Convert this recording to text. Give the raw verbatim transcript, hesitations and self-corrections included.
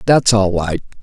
That's all right.